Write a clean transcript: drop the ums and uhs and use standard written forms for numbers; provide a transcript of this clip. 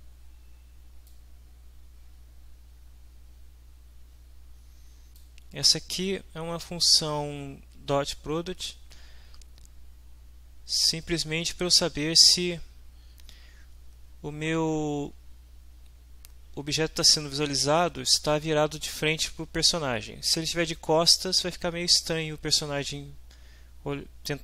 Essa aqui é uma função .product, simplesmente para eu saber se o meu objeto está sendo visualizado, está virado de frente para o personagem. Se ele estiver de costas, vai ficar meio estranho o personagem